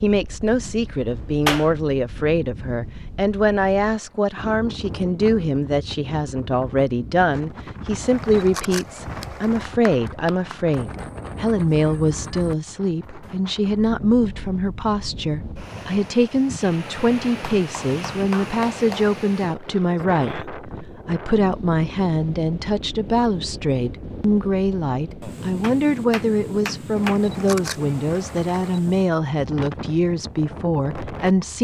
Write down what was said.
He makes no secret of being mortally afraid of her, and when I ask what harm she can do him that she hasn't already done, he simply repeats, "I'm afraid, I'm afraid." Helen Mayle was still asleep, and she had not moved from her posture. I had taken some 20 paces when the passage opened out to my right. I put out my hand and touched a balustrade. In gray light, I wondered whether it was from one of those windows that Adam Mayle had looked years before and seen